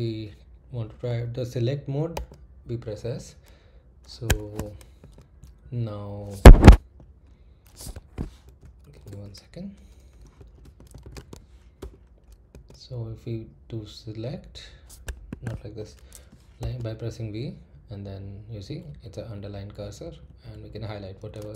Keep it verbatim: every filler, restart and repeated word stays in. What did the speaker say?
we want to try the select mode, we press S. So now give me one second. So if we do select, not like this, like by pressing V, and then you see it's an underlined cursor, and we can highlight whatever